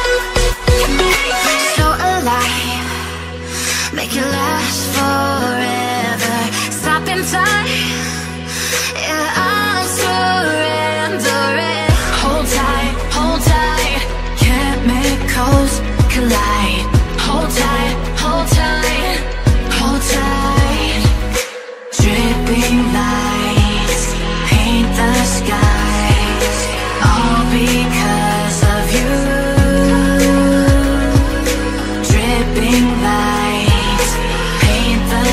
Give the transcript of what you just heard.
So alive, make it last forever. Stop in time, yeah, I'm surrendering. Hold tight, chemicals collide. Hold tight, hold tight, hold tight. Dripping lights paint the skies, all because of you. Dripping lights